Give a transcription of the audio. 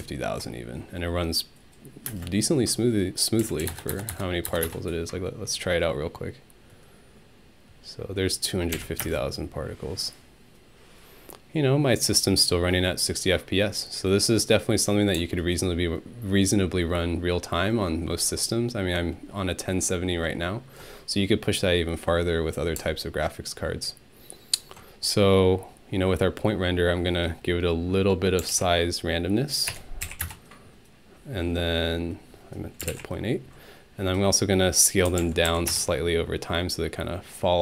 50,000 even, and it runs decently smoothly for how many particles it is. Like let's try it out real quick. So there's 250,000 particles. You know, my system's still running at 60 FPS. So this is definitely something that you could reasonably run real time on most systems. I mean, I'm on a 1070 right now, so you could push that even farther with other types of graphics cards. So, you know, with our point render, I'm gonna give it a little bit of size randomness. And then I meant to type 0.8. And I'm also gonna scale them down slightly over time so they kind of fall